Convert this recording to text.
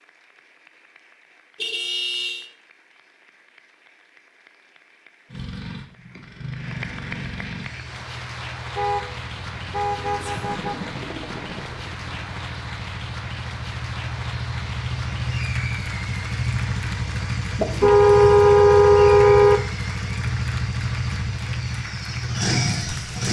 (no speech)